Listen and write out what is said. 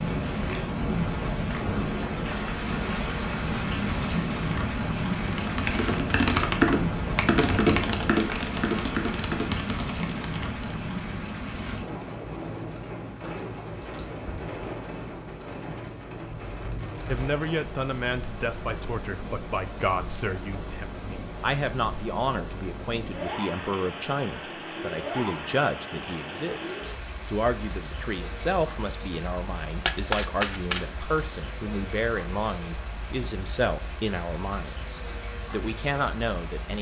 I've never yet done a man to death by torture, but by God, sir, you tempt me. I have not the honor to be acquainted with the Emperor of China, but I truly judge that he exists. To argue that the tree itself must be in our minds is like arguing that a person whom we bear in mind is himself in our minds. That we cannot know that any